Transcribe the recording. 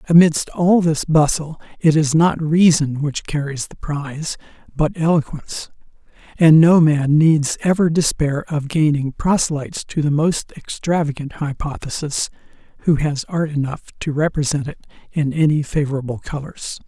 Amidst all this bustle, it is not reason which carries the prize, but eloquence. And no man needs ever despair of gaining proselytes to the most extravagant hypothesis, who has art enough to represent it in any favorable colors.